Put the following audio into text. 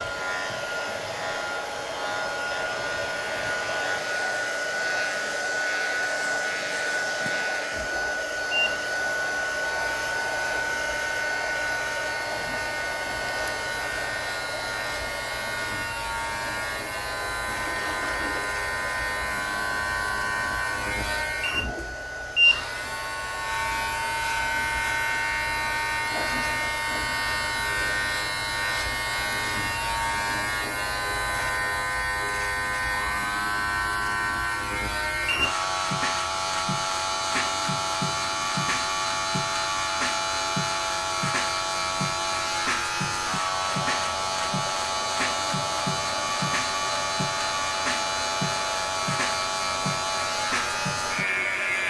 (no speech)